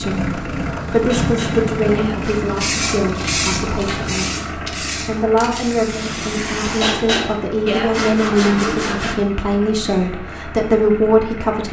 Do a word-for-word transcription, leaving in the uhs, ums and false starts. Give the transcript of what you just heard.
But this wish would bring a happy last feeling of the patriots, and the love and reverence in the countenances of the eager young men and women looking up at him plainly showed that the reward he coveted